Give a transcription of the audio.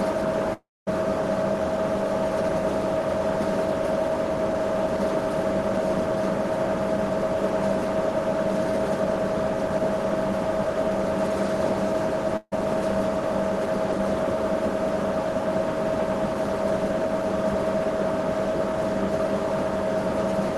(no speech)